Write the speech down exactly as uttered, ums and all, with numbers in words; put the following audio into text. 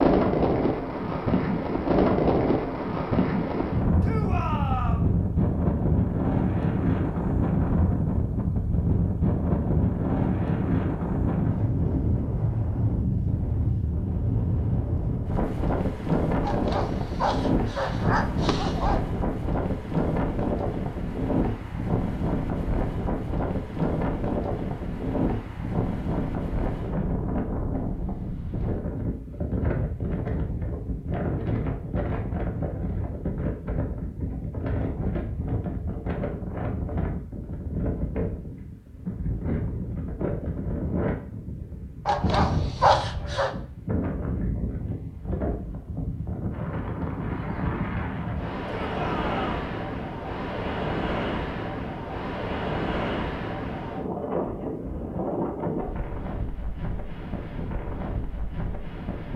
(no speech)